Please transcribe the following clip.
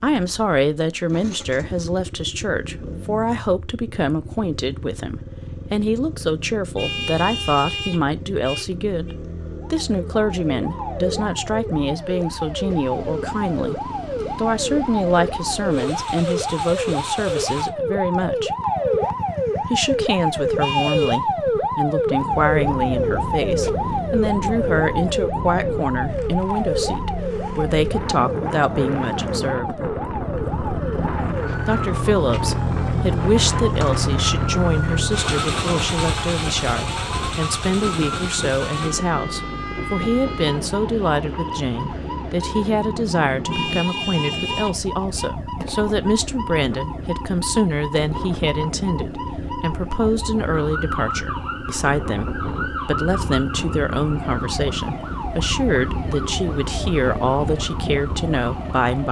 I am sorry that your minister has left his church, for I hope to become acquainted with him, and he looked so cheerful that I thought he might do Elsie good. This new clergyman does not strike me as being so genial or kindly, though I certainly like his sermons and his devotional services very much. He shook hands with her warmly, and looked inquiringly in her face, and then drew her into a quiet corner in a window seat, where they could talk without being much observed. Dr. Phillips had wished that Elsie should join her sister before she left Derbyshire, and spend a week or so at his house, for he had been so delighted with Jane that he had a desire to become acquainted with Elsie also, so that Mr. Brandon had come sooner than he had intended, and proposed an early departure beside them, but left them to their own conversation, assured that she would hear all that she cared to know by and by.